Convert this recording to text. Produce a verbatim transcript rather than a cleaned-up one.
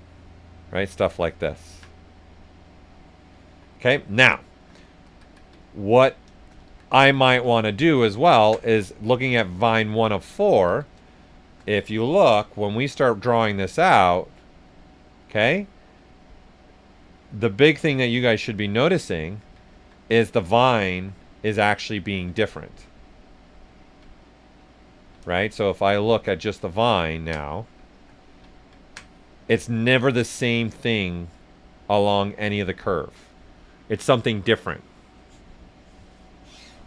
right? Stuff like this. Okay, now, what I might want to do as well is looking at vine one of four. If you look, when we start drawing this out, okay, the big thing that you guys should be noticing is the vine is actually being different. Right? So if I look at just the vine now, it's never the same thing along any of the curve. It's something different.